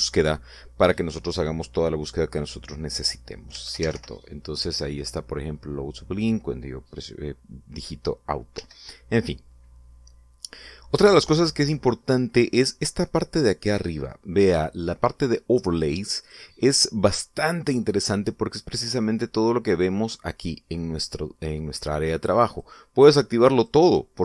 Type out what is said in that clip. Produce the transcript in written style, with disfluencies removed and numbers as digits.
búsqueda para que nosotros hagamos toda la búsqueda que nosotros necesitemos, ¿cierto? Entonces ahí está, por ejemplo, load sublime cuando yo digito auto. En fin. Otra de las cosas que es importante es esta parte de aquí arriba. Vea, la parte de overlays es bastante interesante porque es precisamente todo lo que vemos aquí en nuestra área de trabajo. Puedes activarlo todo,